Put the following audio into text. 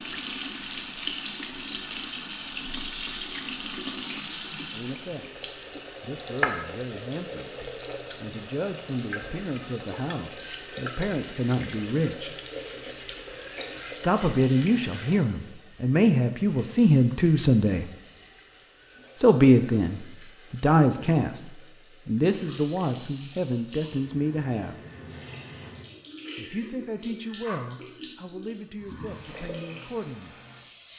Look at that. This bird is very handsome, and to judge from the appearance of the house, the parents cannot be rich. Stop a bit and you shall hear him, and mayhap you will see him too some day. So be it then. The die is cast, and this is the wife whom heaven destines me to have. If you think I teach you well, I will leave it to yourself to pay me accordingly.